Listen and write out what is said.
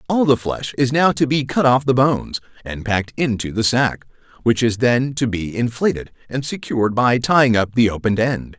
All the flesh is now to be cut off the bones and packed into the sack, which is then to be inflated and secured by tying up the opened end.